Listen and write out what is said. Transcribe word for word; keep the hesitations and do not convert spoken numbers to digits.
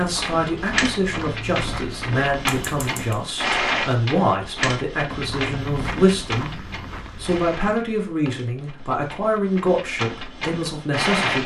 As by the acquisition of justice man becomes just, and wise by the acquisition of wisdom, so by parity of reasoning, by acquiring godship, they must of necessity